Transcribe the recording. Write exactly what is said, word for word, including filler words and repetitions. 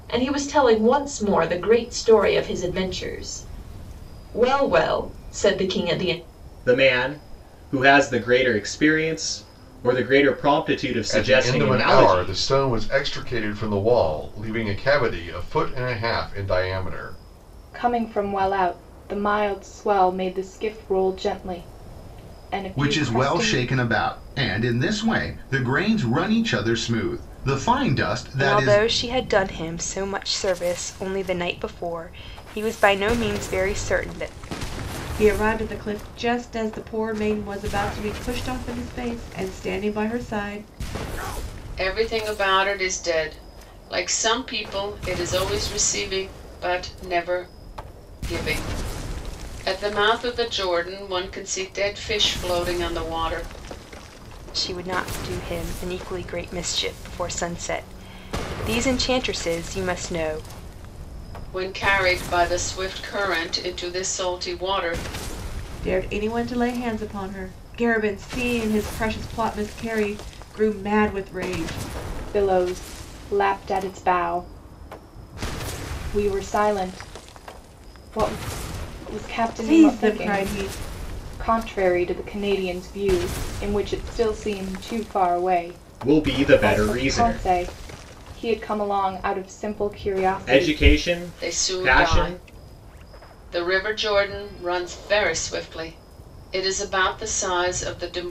and he was telling once more the great story of his adventures. "Well, well," said the king at the end. "The man who has the greater experience, or the greater promptitude of suggesting an analogy." At the end of an hour, the stone was extricated from the wall, leaving a cavity a foot and a half in diameter. Coming from well out, the mild swell made the skiff roll gently, and a which is well shaken about, and in this way the grains run each other smooth. The fine dust that and although is... she had done him so much service only the night before, he was by no means very certain that he arrived at the cliff just as the poor maiden was about to be pushed off in his face, and standing by her side. "Everything about it is dead. Like some people, it is always receiving, but never giving. At the mouth of the Jordan, one can see dead fish floating on the water." She would not do him an equally great mischief before sunset. These enchantresses, you must know, when carried by the swift current into this salty water, dared anyone to lay hands upon her. Garabin, seeing his precious plot miscarried, grew mad with rage. Billows lapped at its bow. We were silent. What, what was Captain Nemo thinking? Cried he. Contrary to the Canadian's view, in which it still seemed too far away. "Will be the better reasoner." He had come along out of simple curiosity. Education, they soon passion. Die. The river Jordan runs very swiftly. It is about the size of the Des